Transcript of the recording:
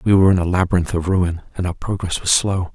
We were in a labyrinth of ruin, and our progress was slow.